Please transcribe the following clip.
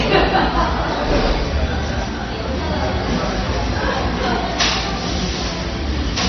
(no speech)